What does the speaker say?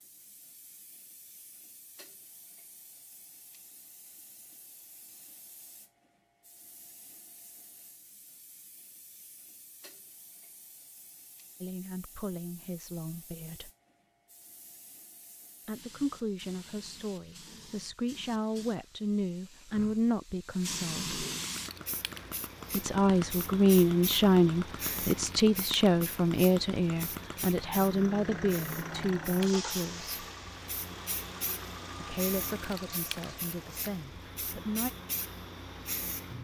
And pulling his long beard. At the conclusion of her story, the screech owl wept anew and would not be consoled. Its eyes were green and shining, its teeth showed from ear to ear, and it held him by the beard with 2 bony claws. The caliph recovered himself and did the same, but night